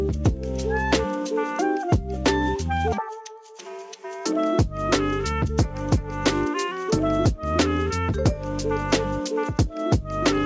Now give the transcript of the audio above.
(no speech)